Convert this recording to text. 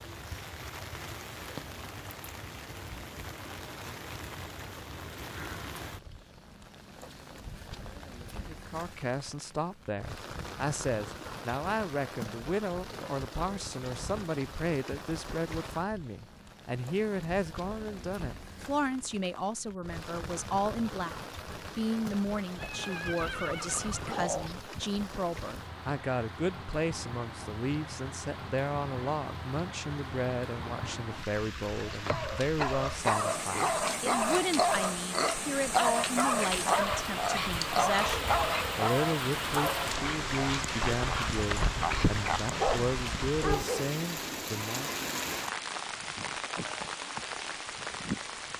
Carcass and stopped there. I says, now I reckon the widow or the parson or somebody prayed that this bread would find me. And here it has gone and done it. Florence, you may also remember, was all in black, being the mourning that she wore for a deceased cousin, Jean Hurlburt. I got a good place amongst the leaves and sat there on a log, munching the bread and watching the fairy bowl, and very well satisfied. It wouldn't, I mean, hear it all in the light and attempt to gain possession. A little rippling cool breeze began to blow, and that was as good as saying good night.